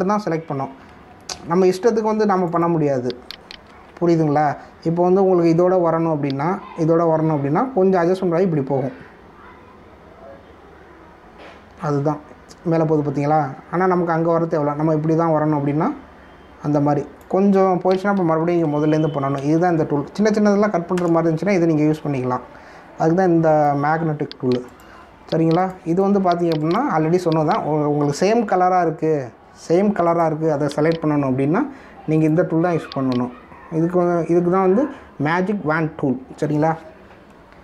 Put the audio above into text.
தான் செலக்ட் பண்ணோம். நம்ம இஷ்டத்துக்கு வந்து நம்ம பண்ண முடியாது, புரியுதுங்களா? இப்போ வந்து உங்களுக்கு இதோட வரணும் அப்படின்னா கொஞ்சம் அட்ஜஸ்ட்மெண்ட் ஆகி இப்படி போகும், அதுதான் மேலே போகுது பார்த்தீங்களா? ஆனால் நமக்கு அங்கே வர தேவையில்ல, நம்ம இப்படி தான் வரணும் அப்படின்னா அந்த மாதிரி கொஞ்சம் போயிடுச்சுன்னா இப்போ மறுபடியும் இங்கே முதல்லேருந்து பண்ணணும். இதுதான் இந்த டூல். சின்ன சின்னதெல்லாம் கட் பண்ணுற மாதிரி இருந்துச்சுன்னா இதை நீங்கள் யூஸ் பண்ணிக்கலாம். அதுக்கு தான் இந்த மேக்னெட்டிக் டூலு, சரிங்களா? இது வந்து பார்த்திங்க அப்படின்னா ஆல்ரெடி சொன்னதான், உங்களுக்கு சேம் கலராக இருக்குது அதை செலக்ட் பண்ணணும் அப்படின்னா நீங்கள் இந்த டூல் தான் யூஸ் பண்ணணும். இதுக்கு தான் வந்து மேஜிக் வேண்ட் டூல், சரிங்களா?